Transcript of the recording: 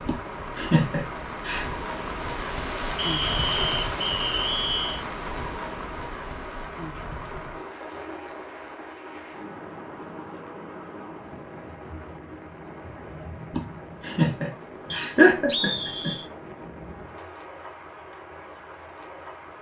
(no speech)